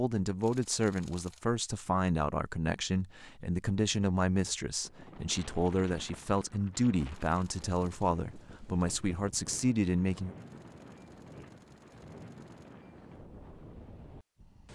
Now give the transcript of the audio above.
old and devoted servant was the first to find out our connection and the condition of my mistress, and she told her that she felt in duty bound to tell her father, but my sweetheart succeeded in making